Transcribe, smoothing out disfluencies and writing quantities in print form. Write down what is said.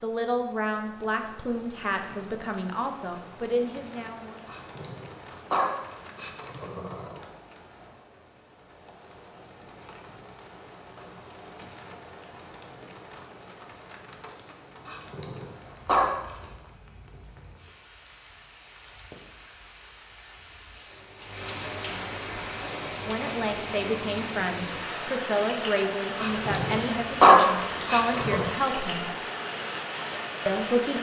The little round black-plumed hat was becoming also, but in his now When at length they became friends, Priscilla gravely and without any hesitation volunteered to help him. Looking